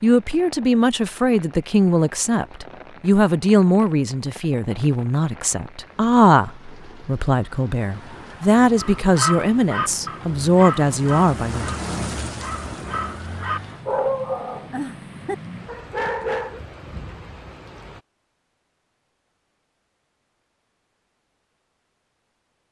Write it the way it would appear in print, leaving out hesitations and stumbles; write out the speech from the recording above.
You appear to be much afraid that the king will accept. You have a deal more reason to fear that he will not accept. Ah, replied Colbert, that is because your eminence, absorbed as you are by your